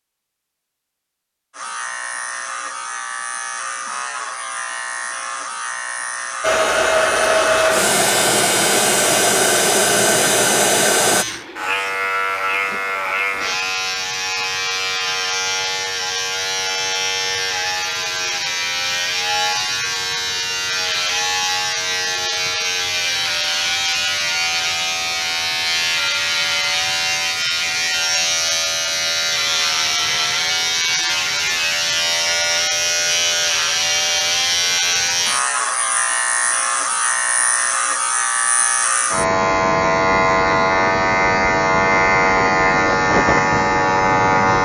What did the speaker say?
(no speech)